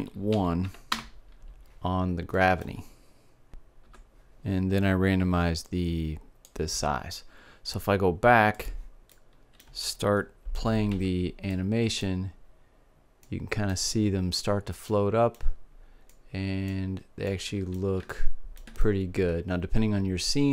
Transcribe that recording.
1 on the gravity, and then I randomize the size. So if I go back, start playing the animation, you can kind of see them start to float up, and they actually look pretty good. Now, depending on your scene,